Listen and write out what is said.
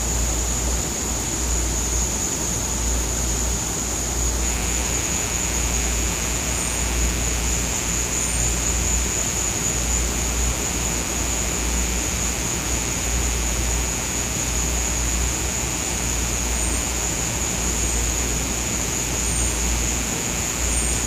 (no speech)